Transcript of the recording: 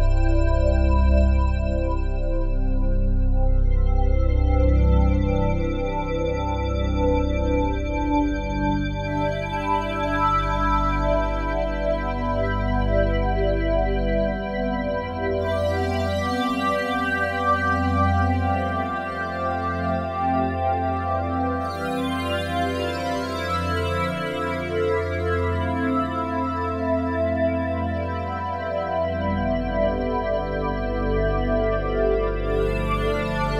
(no speech)